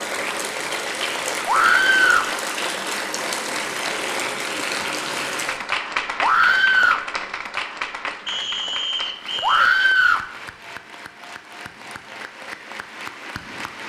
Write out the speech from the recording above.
(no speech)